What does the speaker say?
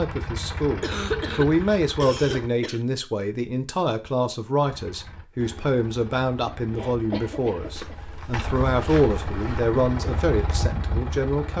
type of his school, for we may as well designate in this way the entire class of writers whose poems are bound up in the volume before us, and throughout all of whom there runs a very acceptable general